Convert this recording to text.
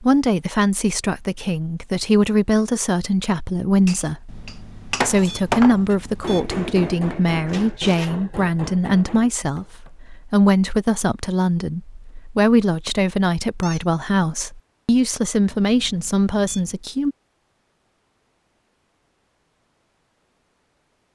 One day the fancy struck the king that he would rebuild a certain chapel at Windsor. So he took a number of the court, including Mary, Jane, Brandon and myself, and went with us up to London, where we lodged overnight at Bridewell House. Useless information some persons accumulate